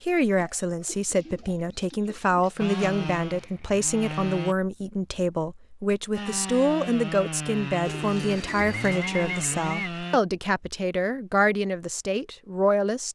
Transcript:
"Here, Your Excellency," said Peppino, taking the fowl from the young bandit and placing it on the worm-eaten table, which, with the stool and the goatskin bed, formed the entire furniture of the cell. "El Decapitator, guardian of the state, royalist,